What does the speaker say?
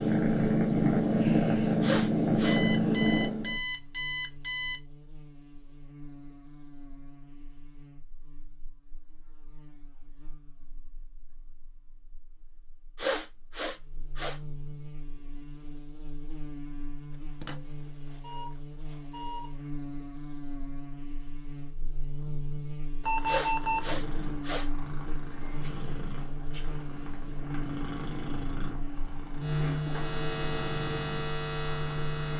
(no speech)